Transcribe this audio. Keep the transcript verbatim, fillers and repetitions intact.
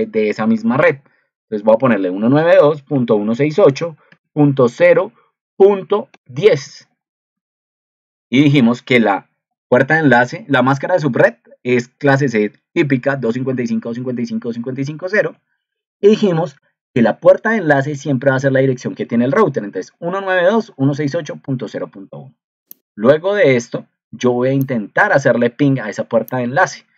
de esa misma red. Entonces voy a ponerle ciento noventa y dos punto ciento sesenta y ocho punto cero punto diez. Y dijimos que la puerta de enlace, la máscara de subred es clase C típica doscientos cincuenta y cinco punto cincuenta y cinco punto cincuenta y cinco punto cero. Y dijimos que la puerta de enlace siempre va a ser la dirección que tiene el router. Entonces ciento noventa y dos punto ciento sesenta y ocho punto cero punto uno. Luego de esto, yo voy a intentar hacerle ping a esa puerta de enlace.